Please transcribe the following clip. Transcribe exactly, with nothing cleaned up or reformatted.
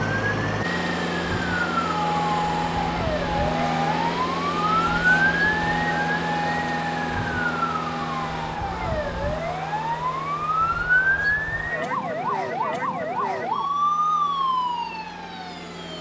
(no speech)